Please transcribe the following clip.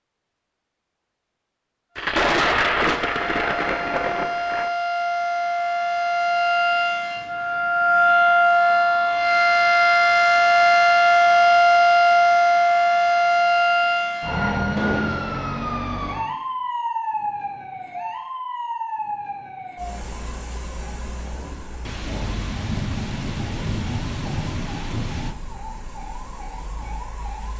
(no speech)